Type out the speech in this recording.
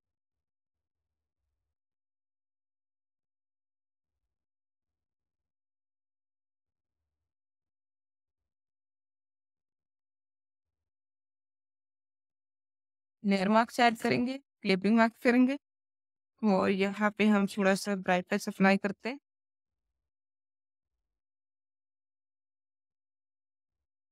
Layer mask add करेंगे, clipping mask करेंगे और यहाँ पे हम थोड़ा-सा ब्राइटनेस अप्लाई करते हैं।